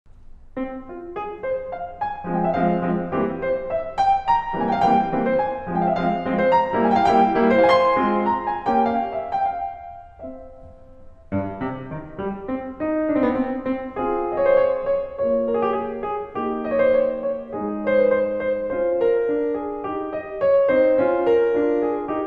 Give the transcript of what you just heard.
(no speech)